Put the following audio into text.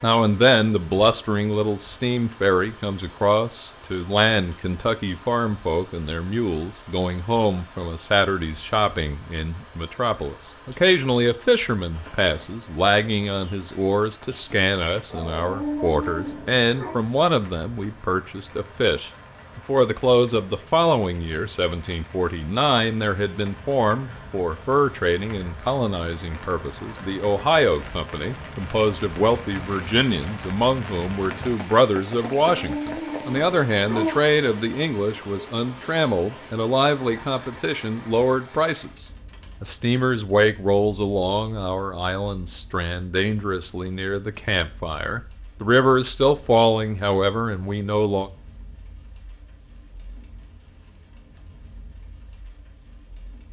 Now and then the blustering little steam ferry comes across to land Kentucky farm folk and their mules going home from a Saturday's shopping in Metropolis. Occasionally a fisherman passes, lagging on his oars to scan us and our quarters, and from one of them we purchased a fish. Before the close of the following year, 1749, there had been formed, for fur trading and colonizing purposes, the Ohio Company, composed of wealthy Virginians, among whom were 2 brothers of Washington. On the other hand, the trade of the English was untrammeled, and a lively competition lowered prices. A steamer's wake rolls along our island strand dangerously near the campfire. The river is still falling, however, and we no longer